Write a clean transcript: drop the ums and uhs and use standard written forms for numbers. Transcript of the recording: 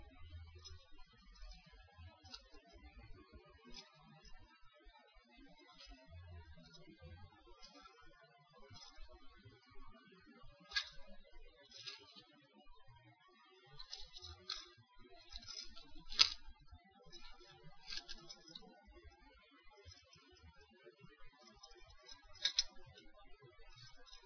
(no speech)